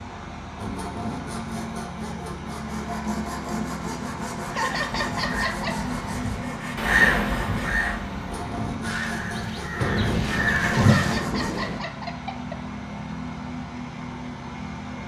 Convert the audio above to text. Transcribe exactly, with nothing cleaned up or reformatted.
(no speech)